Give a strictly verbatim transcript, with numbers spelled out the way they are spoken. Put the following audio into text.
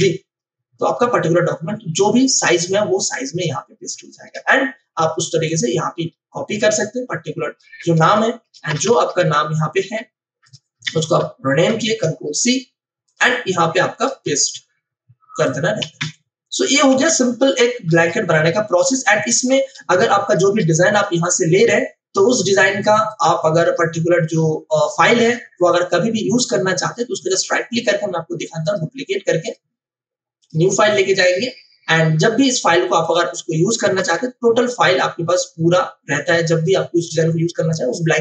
ठीक, तो आपका पर्टिकुलर डॉक्यूमेंट जो भी साइज में है वो साइज में यहाँ पे पेस्ट हो जाएगा एंड आप उस तरीके से यहाँ पे कॉपी कर सकते हैं पर्टिकुलर जो नाम है एंड जो आपका नाम यहाँ पे है उसको आप रीनेम किए, कंट्रोल सी एंड यहाँ पे आपका पेस्ट कर देना रहता है। सो so, ये हो गया सिंपल एक ब्लैंकेट बनाने का प्रोसेस एंड इसमें अगर आपका जो भी डिजाइन आप यहाँ से ले रहे हैं तो उस डिजाइन का आप अगर पर्टिकुलर जो फाइल है वो अगर कभी भी यूज करना चाहते हैं तो उसको जस्ट राइट क्लिक करके मैं आपको दिखाता हूँ, डुप्लीकेट करके न्यू फाइल लेके जाएंगे एंड जब भी इस फाइल को आप अगर उसको यूज करना चाहते हैं टोटल फाइल आपके पास पूरा रहता है। जब भी आपको इस डिजाइन को यूज करना चाहे उस ब्लैंक